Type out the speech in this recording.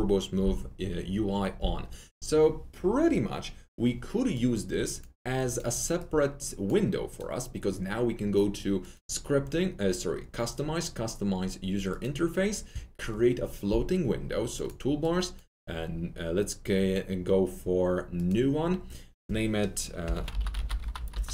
Turbo Smooth UI on. So pretty much we could use this as a separate window for us, because now we can go to scripting, customize user interface, create a floating window, so toolbars, and let's go for new one, name it